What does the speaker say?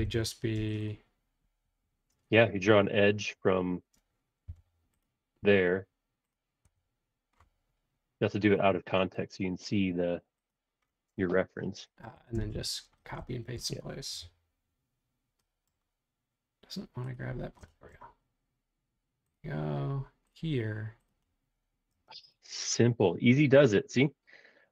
just be... Yeah, you draw an edge from there. You have to do it out of context so you can see your reference. And then just copy and paste in place. Doesn't want to grab that point. There we go. Go here. Simple. Easy does it. See?